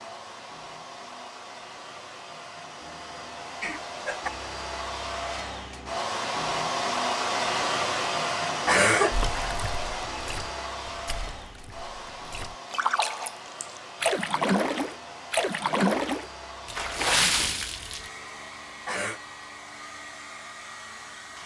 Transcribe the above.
(no speech)